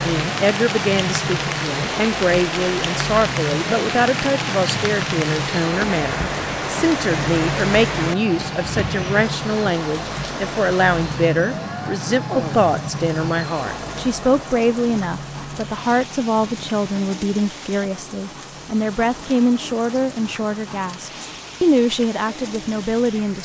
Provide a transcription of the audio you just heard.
Edgar began to speak again, and gravely and sorrowfully, but without a touch of austerity in her tone or manner, censured me for making use of such irrational language, and for allowing bitter, resentful thoughts to enter my heart. She spoke bravely enough, but the hearts of all the children were beating furiously, and their breath came in shorter and shorter gasps. She knew she had acted with nobility and